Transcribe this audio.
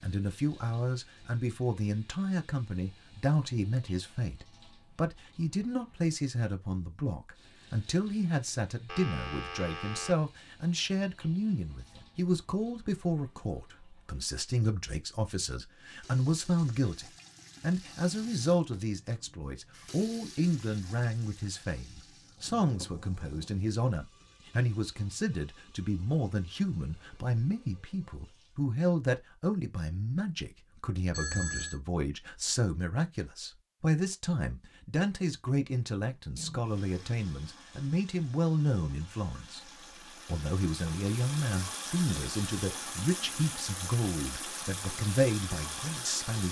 and in a few hours, and before the entire company, Doughty met his fate. But he did not place his head upon the block until he had sat at dinner with Drake himself and shared communion with him. He was called before a court consisting of Drake's officers and was found guilty, and as a result of these exploits all England rang with his fame. Songs were composed in his honour, and he was considered to be more than human by many people who held that only by magic could he have accomplished a voyage so miraculous. By this time, Dante's great intellect and scholarly attainments had made him well known in Florence. Although he was only a young man, fingers into the rich heaps of gold that were conveyed by great Spanish